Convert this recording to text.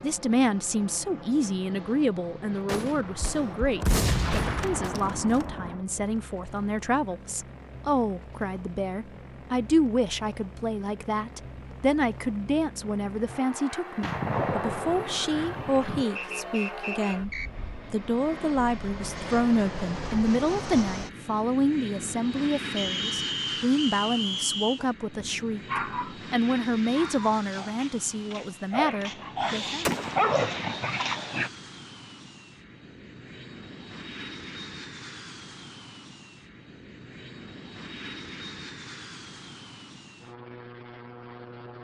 This demand seemed so easy and agreeable, and the reward was so great, that the princes lost no time in setting forth on their travels. "Oh," cried the bear, "I do wish I could play like that. Then I could dance whenever the fancy took me." But before she or he could speak again, the door of the library was thrown open. In the middle of the night, following the assembly of fairies, Queen Balanice woke up with a shriek, and when her maids of honor ran to see what was the matter, they found